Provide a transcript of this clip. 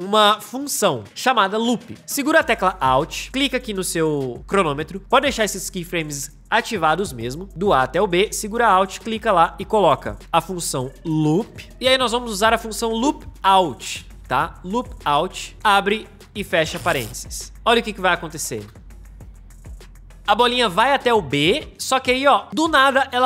uma função chamada loop. Segura a tecla Alt, clica aqui no seu cronômetro, pode deixar esses keyframes ativados mesmo, do A até o B, segura Alt, clica lá e coloca a função loop. E aí nós vamos usar a função loop out, tá? Loop out, abre e fecha parênteses. Olha o que vai acontecer. A bolinha vai até o B, só que aí, ó, do nada ela